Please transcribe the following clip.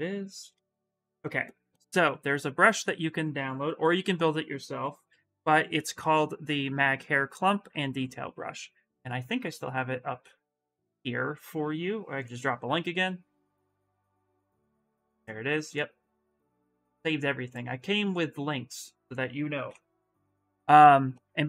is. Okay, so there's a brush that you can download, or you can build it yourself, but it's called the Mag Hair Clump and Detail Brush. And I think I still have it up here for you, or I can just drop a link again. There it is, yep. Saved everything. I came with links so that you know. And